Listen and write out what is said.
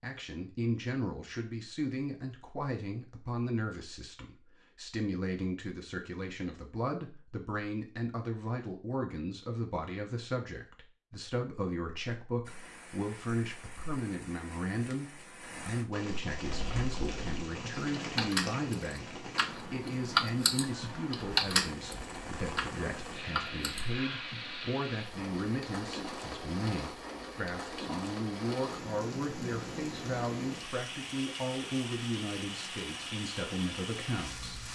Action in general should be soothing and quieting upon the nervous system, stimulating to the circulation of the blood, the brain, and other vital organs of the body of the subject. The stub of your checkbook will furnish a permanent memorandum, and when the check is cancelled and returned to you by the bank, it is an indisputable evidence that the debt has been paid or that the remittance has been made. Drafts in New York are worth their face value practically all over the United States in settlement of accounts.